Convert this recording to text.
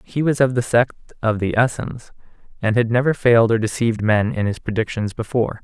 He was of the sect of the Essenes, and had never failed or deceived men in his predictions before.